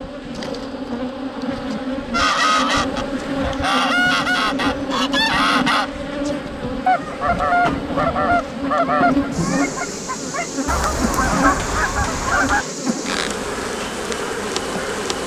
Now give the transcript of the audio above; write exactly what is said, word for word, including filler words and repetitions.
(no speech)